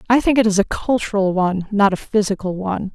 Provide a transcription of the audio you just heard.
I think it is a cultural one, not a physical one.